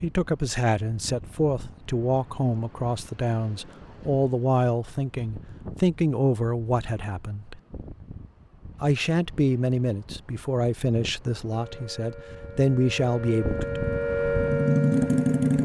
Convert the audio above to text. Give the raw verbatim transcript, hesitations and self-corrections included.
He took up his hat and set forth to walk home across the downs, all the while thinking, thinking over what had happened. "I shan't be many minutes before I finish this lot," he said. "Then we shall be able to do it."